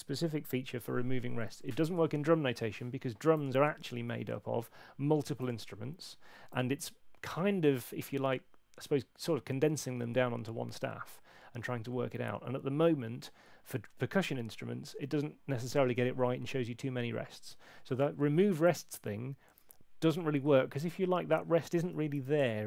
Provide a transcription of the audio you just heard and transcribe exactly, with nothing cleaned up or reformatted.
specific feature for removing rest. It doesn't work in drum notation because drums are actually made up of multiple instruments, and it's kind of, if you like, I suppose, sort of condensing them down onto one staff and trying to work it out. And at the moment, for percussion instruments, it doesn't necessarily get it right and shows you too many rests. So that remove rests thing doesn't really work, because if you like, that rest isn't really there